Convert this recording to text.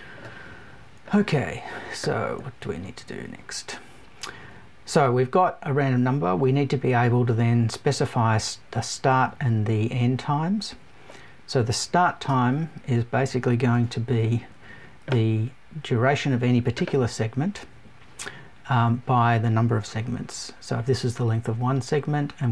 Okay, so what do we need to do next? So we've got a random number. We need to be able to then specify the start and the end times. So the start time is basically going to be the duration of any particular segment by the number of segments. So if this is the length of one segment and